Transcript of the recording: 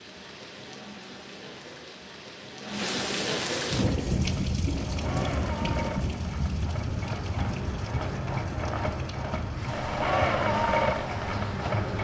(no speech)